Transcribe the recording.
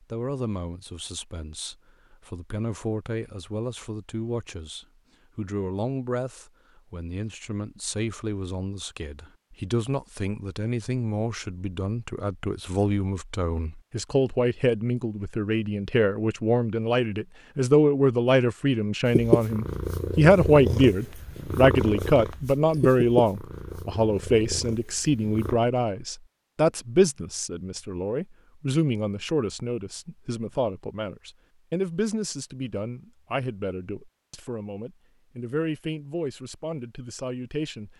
There were other moments of suspense for the pianoforte as well as for the two watchers, who drew a long breath when the instrument safely was on the skid. He does not think that anything more should be done to add to its volume of tone. His cold white head mingled with her radiant hair, which warmed and lighted it, as though it were the light of freedom shining on him. He had a white beard, raggedly cut, but not very long, a hollow face, and exceedingly bright eyes. "That's business," said Mr. Lorry, resuming on the shortest notice his methodical manners. "And if business is to be done, I had better do it." For a moment, and a very faint voice responded to the salutation,